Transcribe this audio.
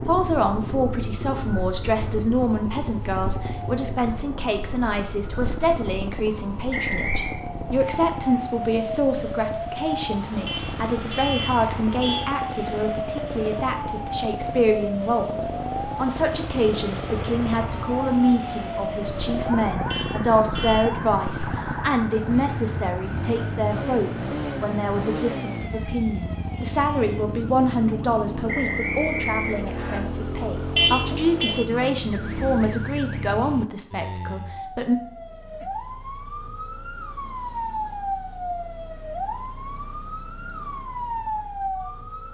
Farther on 4 pretty sophomores dressed as Norman peasant girls were dispensing cakes and ices to a steadily increasing patronage. Your acceptance will be a source of gratification to me, as it is very hard to engage actors who are particularly adapted to Shakespearean roles. On such occasions the king had to call a meeting of his chief men and ask their advice, and, if necessary, take their votes when there was a difference of opinion. The salary will be $100 per week with all travelling expenses paid. After due consideration, the performers agreed to go on with the spectacle, but